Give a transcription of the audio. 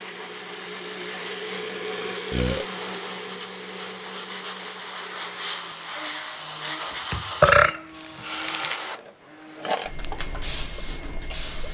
(no speech)